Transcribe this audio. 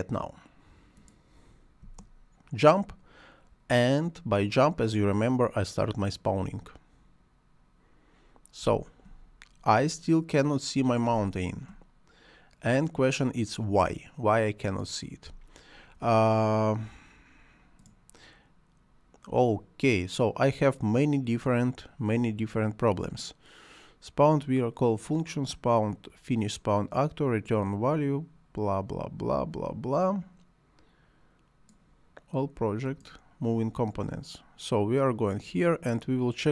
now. Jump, and by jump, as you remember, I started my spawning. So I still cannot see my mountain, and question is why I cannot see it. Okay, so I have many different problems. Spawned vehicle function, spawned finish spawn actor, return value, blah blah blah blah blah. All project moving components. So we are going here and we will check